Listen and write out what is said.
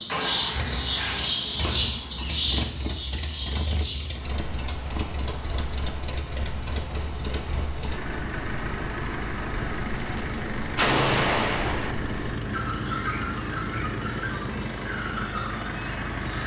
(no speech)